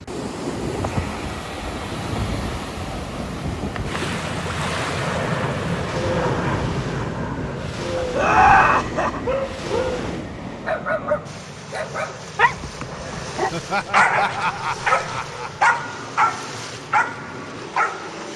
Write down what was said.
(no speech)